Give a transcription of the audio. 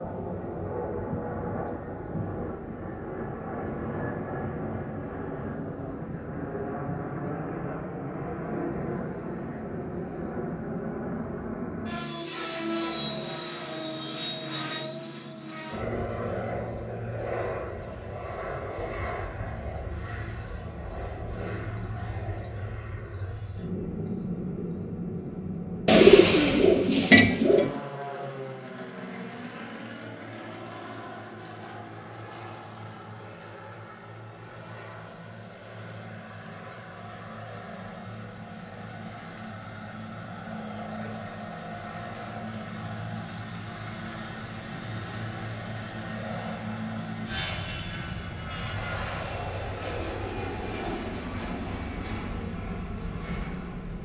(no speech)